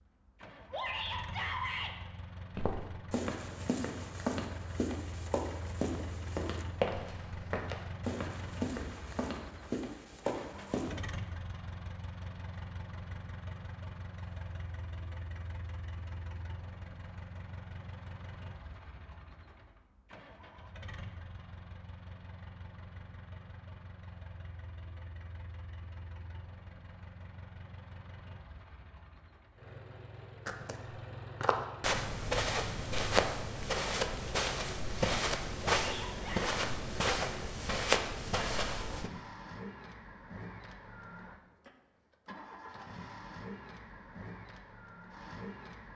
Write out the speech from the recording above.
(no speech)